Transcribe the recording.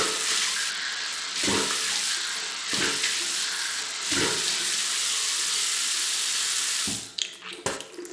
(no speech)